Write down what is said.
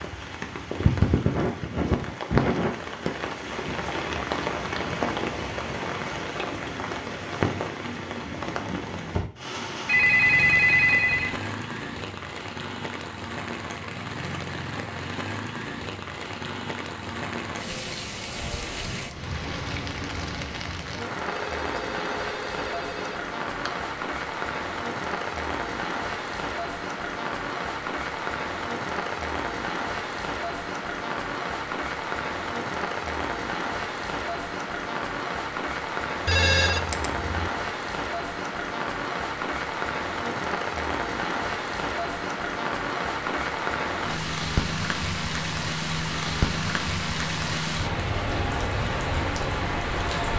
(no speech)